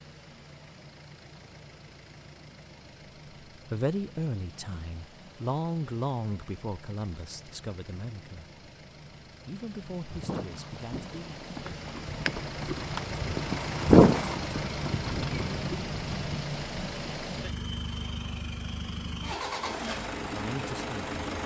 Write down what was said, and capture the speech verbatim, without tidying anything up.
A very early time, long, long before Columbus discovered America, even before histories began to be written.